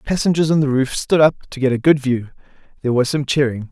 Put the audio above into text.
Passengers on the roof stood up to get a good view. There was some cheering.